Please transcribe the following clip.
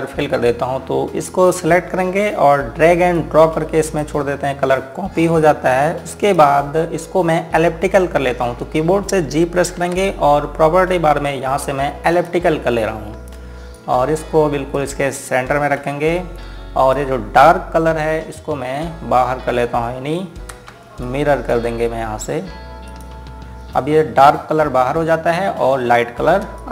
Fill कर देता हूँ। तो इसको सिलेक्ट करेंगे और ड्रैग एंड ड्रॉप करके इसमें छोड़ देते हैं, कलर कॉपी हो जाता है। उसके बाद इसको मैं एलिप्टिकल कर लेता हूँ। तो कीबोर्ड से G प्रेस करेंगे और प्रॉपर्टी बार में यहाँ से मैं एलिप्टिकल कर ले रहा हूँ और इसको बिल्कुल इसके सेंटर में रखेंगे। और ये जो डार्क कलर है इसको मैं बाहर कर लेता हूँ, यानी मिरर कर देंगे मैं यहाँ से। अब ये डार्क कलर बाहर हो जाता है और लाइट कलर